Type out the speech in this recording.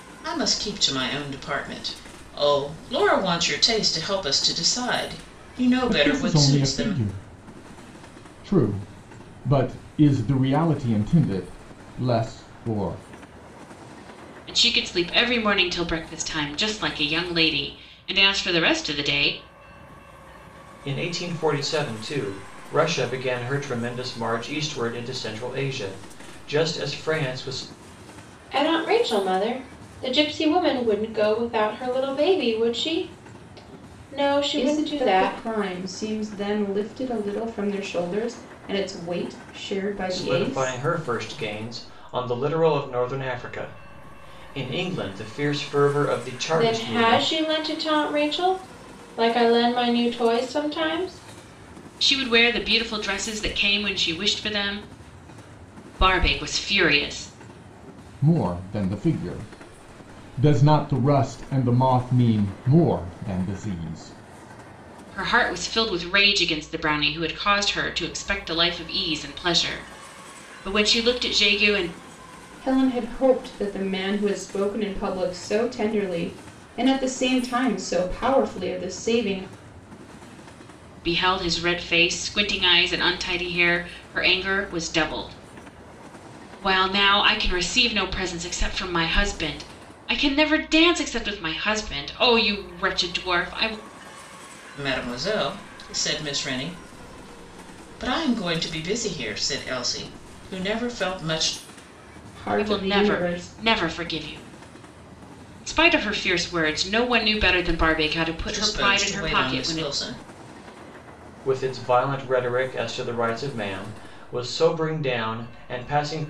I must keep to my own department. Oh, Laura wants your taste to help us to decide. You know better what suits them. True, but is the reality intended less or... But she could sleep every morning till breakfast time, just like a young lady, and as for the rest of the day... In 1847, too, Russia began her tremendous march eastward into Central Asia, just as France was... At Aunt Rachel, Mother. The gypsy woman wouldn't go without her little baby, would she? No, she wouldn't do that. The crime seems then lifted a little from their shoulders, and its weight shared by the aides? Solidifying her first gains on the littoral of northern Africa. In England, the fierce fervor of the Chartist movement... Then has she lent it to Aunt Rachel? Like I lend my new toys sometimes? She would wear the beautiful dresses that came when she wished for them. Barbaik was furious. More than the figure. Does not the rust and the moth mean more than disease? Her heart was filled with rage against the brownie who had caused her to expect a life of ease and pleasure. But when she looked at Jegu and... Helen had hoped that the man who had spoken in public so tenderly, and at the same time so powerfully of the saving... beheld his red face, squinting eyes, and untidy hair, her anger was doubled. While now I can receive no presents except from my husband. I can never dance except with my husband. Oh, you wretched dwarf, Mademoiselle, said Miss Rennie. But I am going to be busy here, said Elsie, who never felt much... I will never forgive you. In spite of her fierce words, no one knew better than Barbaik how to put her pride in her pocket when it... With its violent rhetoric as to the rights of man, was sobering down and passing